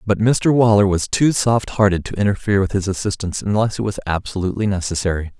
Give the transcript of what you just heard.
But Mr. Waller was too soft-hearted to interfere with his assistants unless it was absolutely necessary.